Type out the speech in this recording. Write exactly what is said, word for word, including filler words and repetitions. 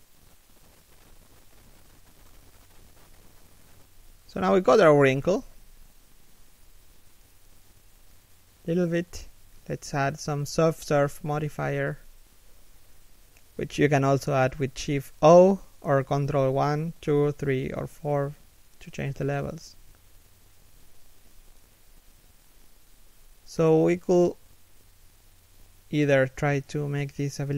So now we got our wrinkle. Little bit. Let's add some soft surf modifier, which you can also add with Shift O or Control one, two, three, or four to change the levels. So we could either try to make this a